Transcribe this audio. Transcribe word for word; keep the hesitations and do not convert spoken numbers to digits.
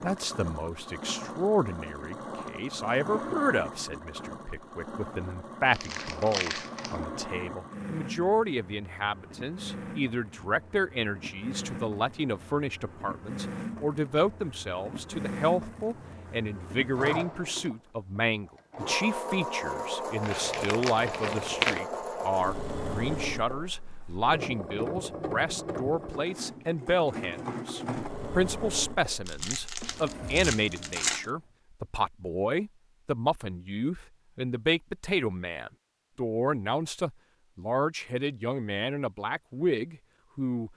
"That's the most extraordinary case I ever heard of," said Mister Pickwick with an emphatic blow on the table. "The majority of the inhabitants either direct their energies to the letting of furnished apartments or devote themselves to the healthful and invigorating pursuit of mango. The chief features in the still life of the street are green shutters, lodging bills, brass door plates, and bell handles. Principal specimens of animated nature, the pot boy, the muffin youth, and the baked potato man." The door announced a large-headed young man in a black wig who